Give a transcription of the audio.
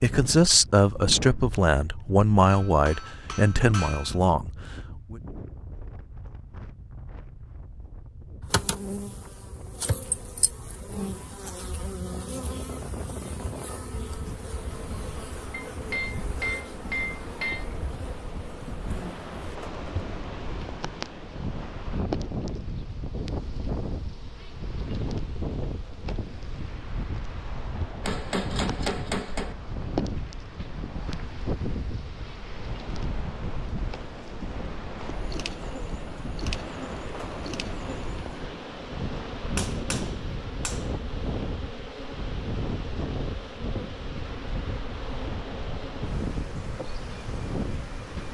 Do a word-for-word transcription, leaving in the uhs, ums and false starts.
It consists of a strip of land one mile wide and ten miles long.